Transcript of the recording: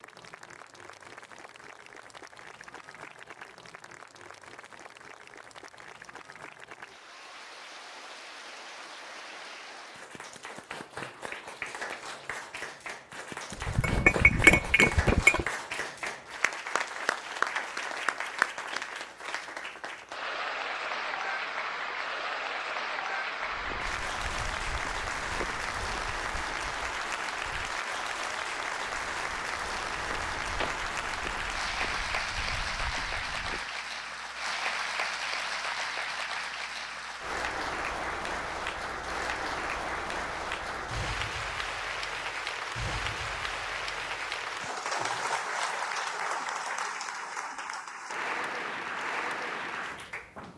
(no speech)